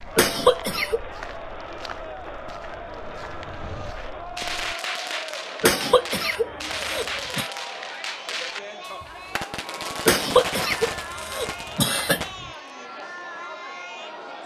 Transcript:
(no speech)